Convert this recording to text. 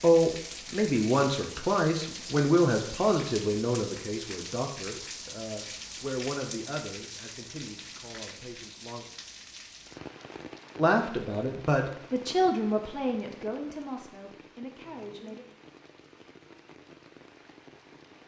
Oh, maybe once or twice, when Will has positively known of a case where one of the others has continued to call on patients long, laughed about it, but The children were playing at going to Moscow in a carriage made of